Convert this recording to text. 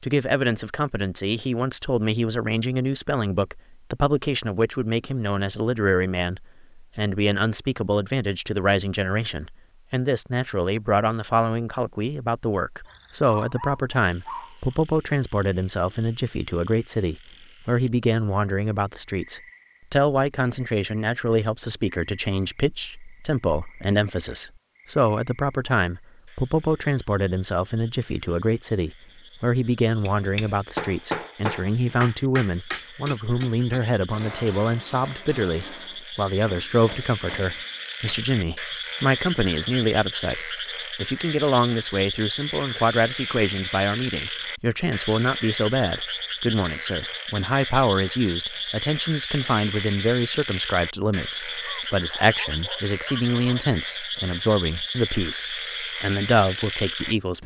To give evidence of competency, he once told me he was arranging a new spelling book, the publication of which would make him known as a literary man, and be an unspeakable advantage to the rising generation; and this, naturally, brought on the following colloquy about the work. So, at the proper time, Popopo transported himself in a jiffy to a great city, where he began wandering about the streets. Tell why concentration naturally helps a speaker to change pitch, tempo, and emphasis. So, at the proper time, Popopo transported himself in a jiffy to a great city, where he began wandering about the streets. Entering, he found 2 women, one of whom leaned her head upon the table and sobbed bitterly, while the other strove to comfort her. "Mr. Jimmy, my company is nearly out of sight. If you can get along this way through simple and quadratic equations by our meeting, your chance will not be so bad. Good morning, sir." When high power is used, attention is confined within very circumscribed limits, but its action is exceedingly intense and absorbing. The peace, and the dove will take the eagle's